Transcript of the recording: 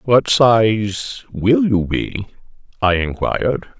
"What size will you be?" I inquired.